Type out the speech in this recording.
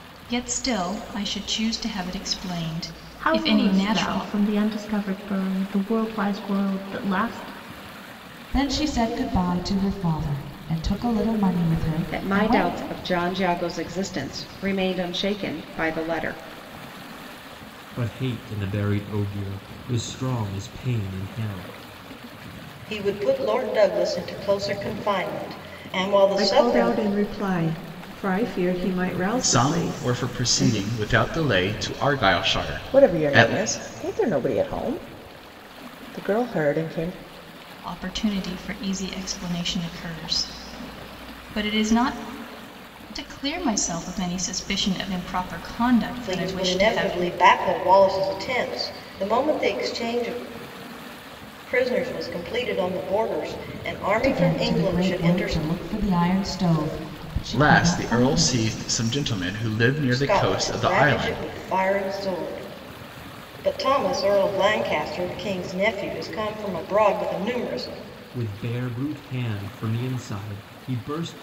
Yet still, I should choose to have it explained. How if any natural from the undiscovered burn, the world-wise world that lasts. Then she said goodbye to her father, and took a little money with her. That my doubts of John Jago's existence remained unshaken by the letter. But hate in the buried Ogier was strong as pain in hell. He would put Lord Douglas into closer confinement, and while the suffering... I called out in reply, for I feared he might rouse some the place. Some were for proceeding without delay to Argyllshire. Whatever your name is, ain't there nobody at home? The girl heard and came. Opportunity for easy explanation occurs. But it is not to clear myself of any suspicion of improper conduct that I wish to have... inevitably baffle Wallace's attempts. The moment the exchange of prisoners was completed on the borders, an army from England should enter to look for the iron stove. Last, the Earl seized some gentlemen who lived near the coast of the island. With fire and sword. But Thomas, Earl of Lancaster, the king's nephew, has come from abroad with a numerous... With bare brute hand from the inside, he burst